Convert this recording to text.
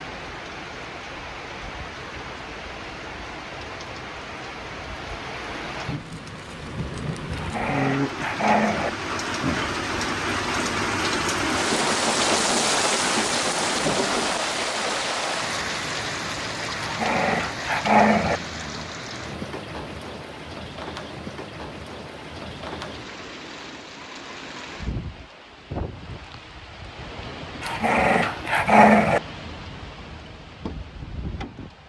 (no speech)